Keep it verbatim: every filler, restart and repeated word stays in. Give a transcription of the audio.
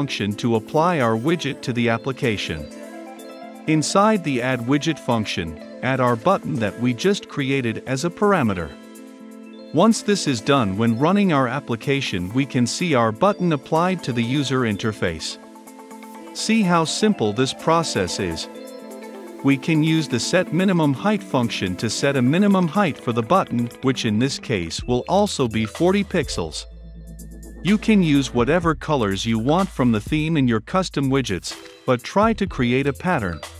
function to apply our widget to the application. Inside the Add Widget function, add our button that we just created as a parameter. Once this is done, when running our application, we can see our button applied to the user interface. See how simple this process is. We can use the Set Minimum Height function to set a minimum height for the button, which in this case will also be forty pixels. You can use whatever colors you want from the theme in your custom widgets, but try to create a pattern.